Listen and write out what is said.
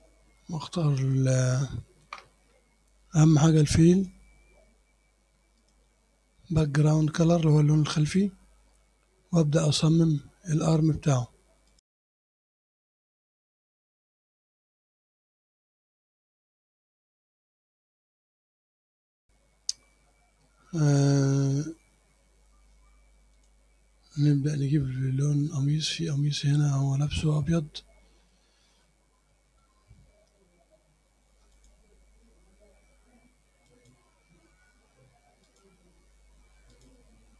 واختار اهم حاجة الفيل باك جراوند كلر اللي هو اللون الخلفي، وابدأ اصمم الارم بتاعه. نبدأ نجيب لون قميص، في قميص هنا هو لابسه ابيض،